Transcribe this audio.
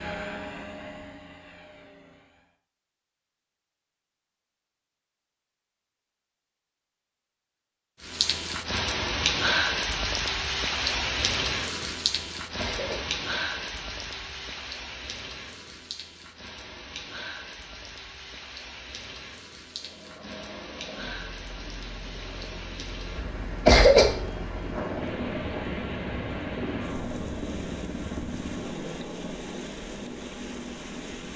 (no speech)